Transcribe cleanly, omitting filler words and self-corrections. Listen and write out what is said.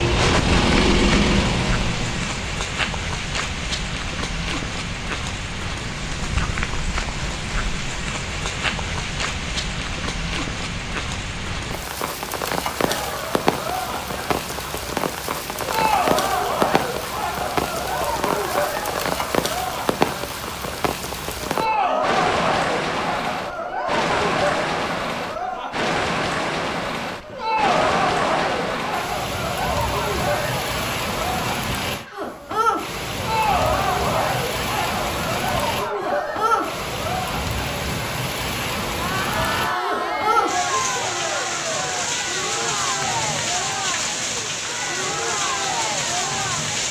(no speech)